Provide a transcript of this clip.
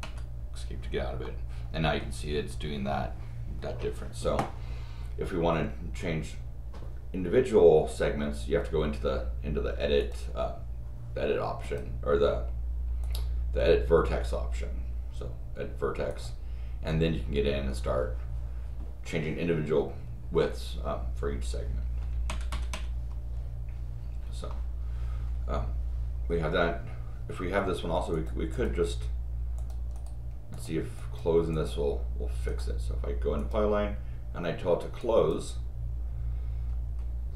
escape to get out of it. And now you can see it's doing that difference. So if we want to change individual segments, you have to go into the edit option, or the edit vertex option. So edit vertex, and then you can get in and start changing individual widths for each segment. So we have that. If we have this one also, we could just see if closing this will fix it. So if I go into polyline and I tell it to close,